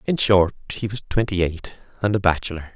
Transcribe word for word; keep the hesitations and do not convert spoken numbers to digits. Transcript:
In short, he was twenty-eight and a bachelor.